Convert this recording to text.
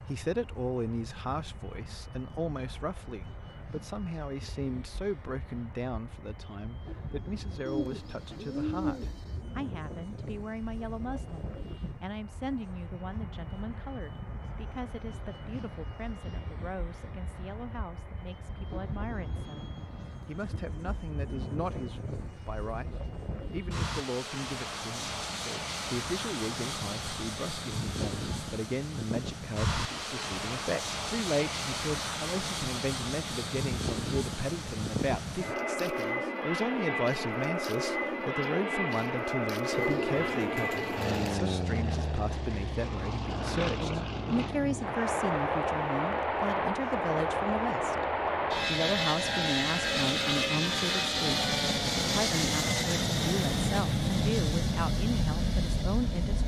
He said it all in his harsh voice and almost roughly, but somehow he seemed so broken down for the time that Mrs. Errol was touched to the heart. I happen to be wearing my yellow muslin, and I am sending you the one the gentleman colored, because it is the beautiful crimson of the rose against the yellow house that makes people admire it so. He must have nothing that is not his by right, even if the law can give it to him. The official was enticed to brusque him again, but again the magic card produced receiving effect. Too late, because unless you can invent a method of getting from Hall to Paddington in about 50 seconds, it was on the advice of Mansus that the road from London to Lewes had been carefully covered, and such streams as passed beneath that road had been searched. And the Careys had first seen the future home. They had entered the village from the west. The yellow house being the last one on the elm-shaded street, quite on the outskirts of Lewes itself, to do without any help but his own industry.